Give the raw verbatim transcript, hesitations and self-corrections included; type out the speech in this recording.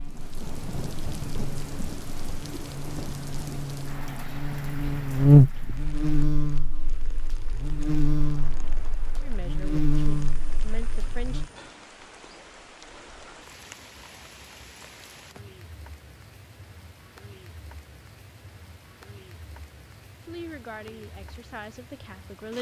Regarding the exercise of the Catholic religion.